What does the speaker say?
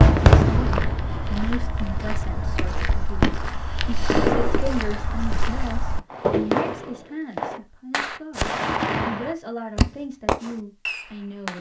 Use compressant surgery. He puts his fingers on his nose and works his hands to kind of go. He does a lot of things that I know